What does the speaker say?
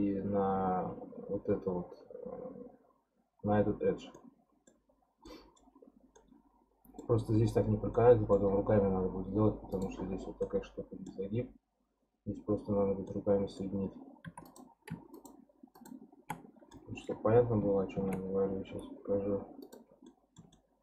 и на вот это вот, на этот эдж. Просто здесь так не прокалять, потом руками надо будет сделать, потому что здесь вот такая штука, здесь загиб. Здесь просто надо будет руками соединить. Чтобы понятно было, о чем я говорю, сейчас покажу.